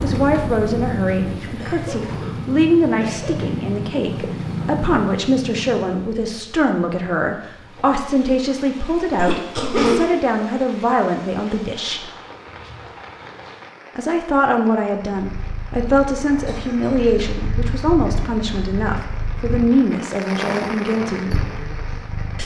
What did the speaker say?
His wife rose in a hurry and curtsied, leaving the knife sticking in the cake, upon which Mr. Sherwin, with a stern look at her, ostentatiously pulled it out and set it down rather violently on the dish. As I thought on what I had done, I felt a sense of humiliation which was almost punishment enough for the meanness of which I had been guilty.